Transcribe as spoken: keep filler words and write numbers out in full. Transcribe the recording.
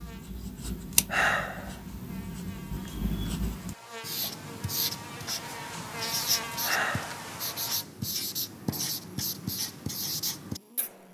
(no speech)